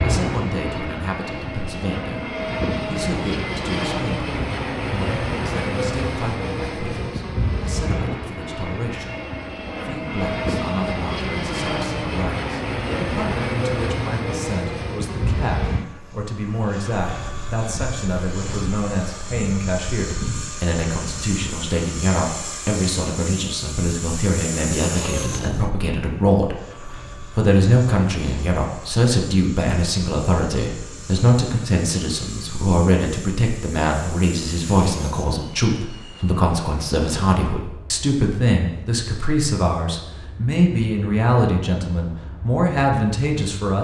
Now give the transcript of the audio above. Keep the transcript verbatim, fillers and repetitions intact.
I said one day to an inhabitant of Pennsylvania, "He's so good as to explain to me what it is that in the state of fighting black creatures is celebrated for its toleration. Few blacks are not allowed to exercise civil rights, the department into which I was sent was the C A B, or to be more exact, that section of it which was known as paying cashier. In any constitutional state in Europe, every sort of religious and political theory may be advocated and propagated abroad. For there is no country in Europe so subdued by any single authority as not to contain citizens who are ready to protect the man who raises his voice in the cause of truth from the consequences of his hardihood." Stupid thing, this caprice of ours may be in reality, gentlemen, more advantageous for us